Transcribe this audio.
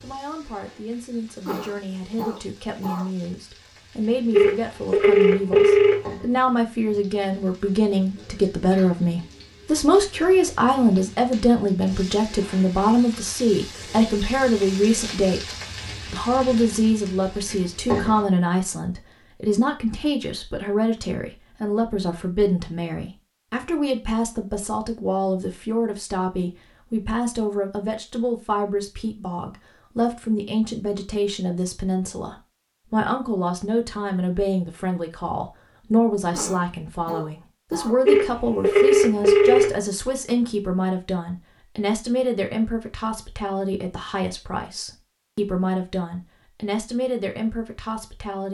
For my own part, the incidents of the journey had hitherto kept me amused, and made me forgetful of coming evils, but now my fears again were beginning to get the better of me. This most curious island has evidently been projected from the bottom of the sea at a comparatively recent date. The horrible disease of leprosy is too common in Iceland. It is not contagious, but hereditary, and lepers are forbidden to marry. After we had passed the basaltic wall of the fjord of Stapi, we passed over a vegetable fibrous peat bog, left from the ancient vegetation of this peninsula. My uncle lost no time in obeying the friendly call, nor was I slack in following. This worthy couple were fleecing us just as a Swiss innkeeper might have done, and estimated their imperfect hospitality at the highest price.